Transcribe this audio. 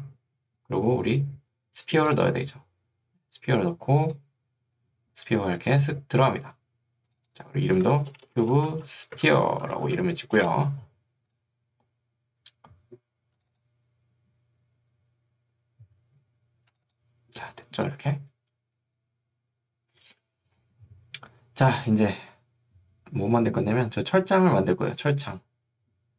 그리고 우리 스피어를 넣어야 되죠. 스피어를 넣고 스피어가 이렇게 쓱 들어갑니다. 자, 그리고 이름도 큐브 스피어라고 이름을 짓고요. 자, 됐죠? 이렇게. 자, 이제 뭐 만들 거냐면 저 철장을 만들 거예요. 철장.